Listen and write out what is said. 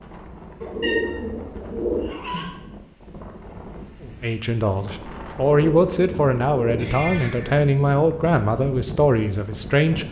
Ancient old. Or he would sit for an hour at a time entertaining my old grandmother with stories of his strange